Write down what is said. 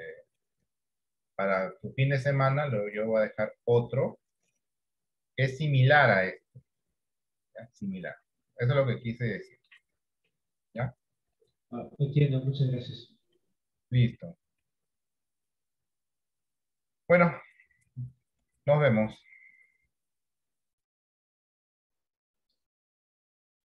para tu fin de semana, yo voy a dejar otro que es similar a este. ¿Ya? Similar. Eso es lo que quise decir. ¿Ya? Entiendo, muchas gracias. Listo. Bueno, nos vemos.